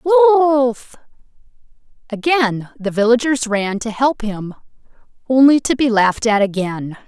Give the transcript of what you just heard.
Wolf! Again, the villagers ran to help him, only to be laughed at again.